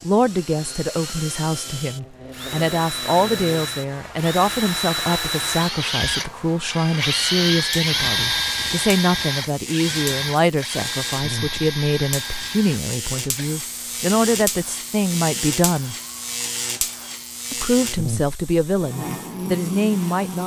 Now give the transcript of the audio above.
Lord de Guest had opened his house to him, and had asked all the Dales there, and had offered himself up as a sacrifice at the cruel shrine of a serious dinner party, to say nothing of that easier and lighter sacrifice which he had made in a pecuniary point of view, in order that this thing might be done. He proved himself to be a villain, that his name might not